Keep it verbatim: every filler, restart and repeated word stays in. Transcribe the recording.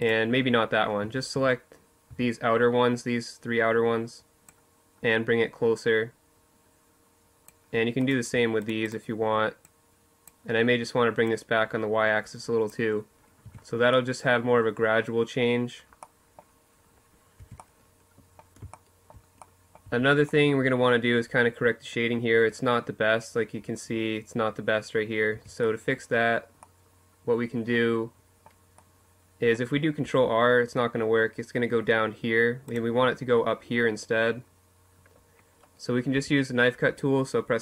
and maybe not that one. Just select these outer ones, these three outer ones, and bring it closer. And you can do the same with these if you want. And I may just want to bring this back on the y-axis a little too. So that'll just have more of a gradual change. Another thing we're going to want to do is kind of correct the shading here. It's not the best, like you can see, it's not the best right here. So to fix that, what we can do is if we do Control R, it's not going to work. It's going to go down here. We, we want it to go up here instead. So we can just use the knife cut tool, so press